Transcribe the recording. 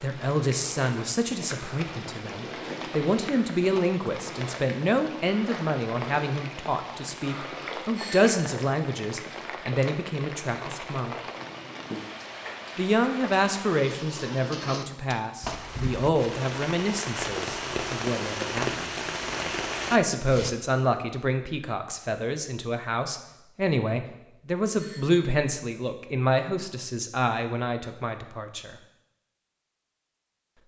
Their eldest son was such a disappointment to them. They wanted him to be a linguist and spent no end of money on having him taught to speak dozens of languages, and then he became a Trappist monk. The young have aspirations that never come to pass. The old have reminiscences of what never happened. I suppose it's unlucky to bring peacock's feathers into a house. Anyway, there was a blue pencil-y look in my hostess's eye when I took my departure.